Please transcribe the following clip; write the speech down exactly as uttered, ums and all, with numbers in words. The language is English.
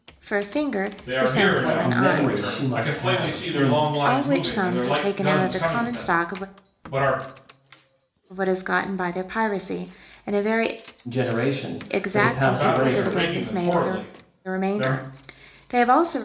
For a finger, the same as for an eye. I can plainly see their long lines moving, all which sums are taken out of the common stock of what, what, are, what is gotten by their piracy, and a very generations exact dividend is made of the, the remainder. They have also